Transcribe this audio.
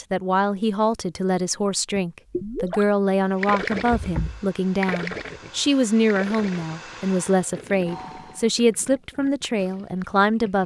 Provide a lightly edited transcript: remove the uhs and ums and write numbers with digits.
noticed that while he halted to let his horse drink, the girl lay on a rock above him, looking down. She was nearer home now and was less afraid, so she had slipped from the trail and climbed above